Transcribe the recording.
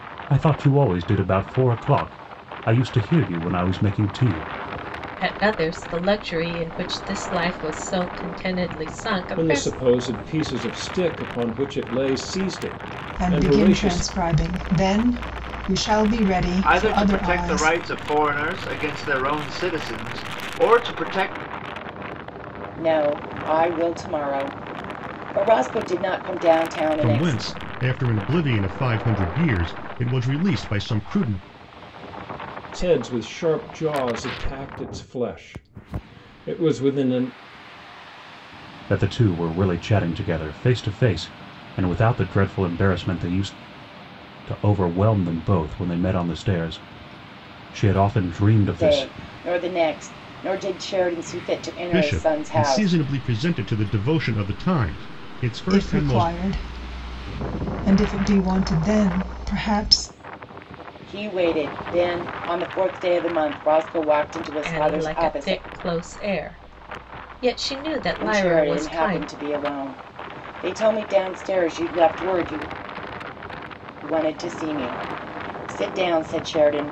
I thought you always did about 4 o'clock. I used to hear you when I was making tea. At others, the luxury in which this life was so contentedly sunk... When the supposed pieces of stick upon which it lay seized it. And begin transcribing. Then we shall be ready either to protect the rights of foreigners against their own citizens, or to protect... No, I will tomorrow. Orozco did not come downtown and... From whence, after an oblivion of 500 years, it was released by some prudent... Heads with sharp jaws attacked its flesh. It was within an... That the two were really chatting together, face to face, and without the dreadful embarrassment that used to overwhelm them both when they met on the stairs. She had often dreamed of this. Nor the next, nor did Sheridan see fit to enter his son's house. Unseasonably presented to the devotion of the times. Its first if required. And if it be wanted then, perhaps... He waited. Then, on the 4th day of the month, Roscoe walked into his father's office. Like a thick, close air. Yet she knew that Lyra was kind. To be alone. They told me downstairs you'd left word you wanted to see me. Sit down, said Sheridan.